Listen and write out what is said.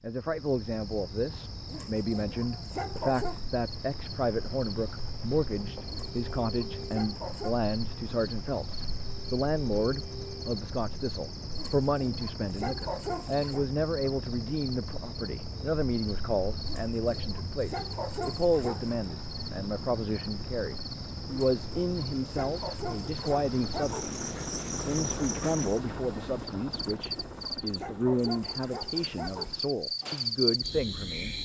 As a frightful example of this may be mentioned the fact that ex-Private Hornibrook mortgaged his cottage and land to Sergeant Phelps, the landlord of the Scotch Thistle, for money to spend in liquor, and was never able to redeem the property. Another meeting was called, and the election took place. A poll was demanded, and my proposition carried. He was in himself a disquieting substance. The industry trembled before the substance which is the ruined habitation of its soul. A good thing for me.